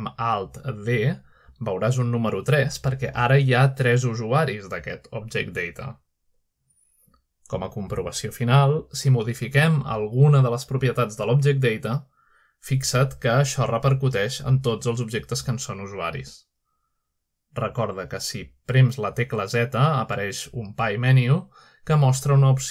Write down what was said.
alt V, veuràs un número 3 perquè ara hi ha 3 usuaris d'aquest Object Data. Com a comprovació final, si modifiquem alguna de les propietats de l'Object Data, fixa't que això repercuteix en tots els objectes que en són usuaris. Recorda que si prems la tecla Z apareix un Pie Menu que mostra una opció